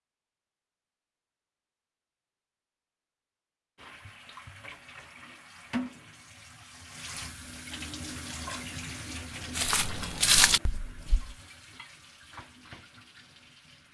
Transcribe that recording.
(no speech)